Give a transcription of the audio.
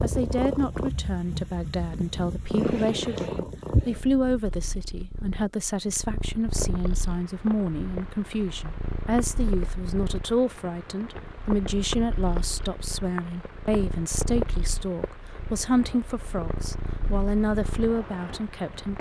As they dared not return to Baghdad and tell the people they should do, they flew over the city and had the satisfaction of seeing signs of mourning and confusion. As the youth was not at all frightened, the magician at last stopped swearing. A brave and stately stork was hunting for frogs, while another flew about and kept him